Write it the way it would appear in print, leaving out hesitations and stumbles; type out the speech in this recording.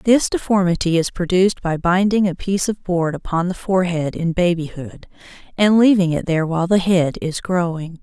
This deformity is produced by binding a piece of board upon the forehead in babyhood and leaving it there while the head is growing.